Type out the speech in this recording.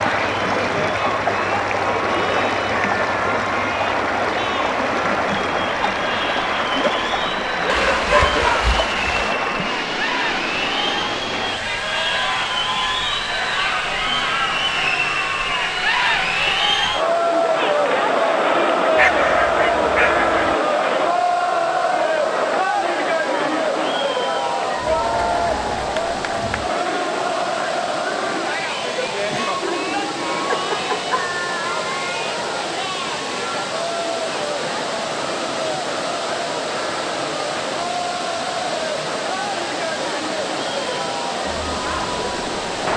(no speech)